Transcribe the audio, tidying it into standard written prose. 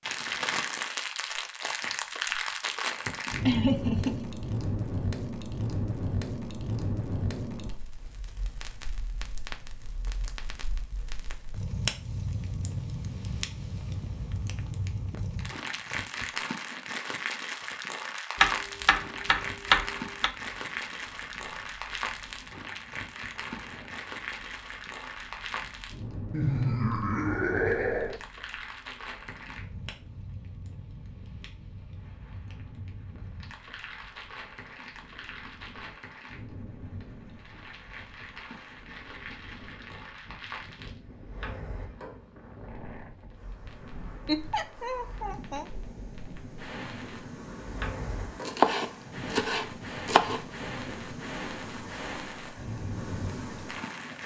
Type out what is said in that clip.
(no speech)